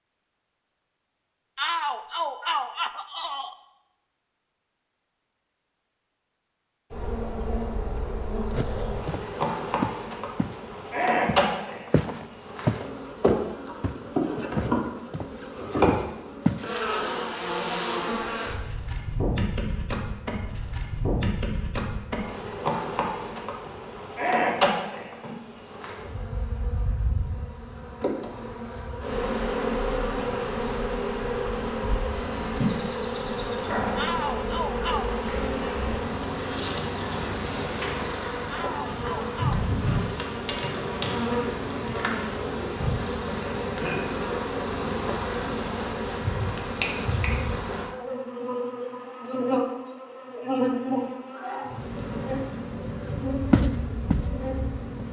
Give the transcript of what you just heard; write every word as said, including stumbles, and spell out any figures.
Ow, ow, ow, ow, ow.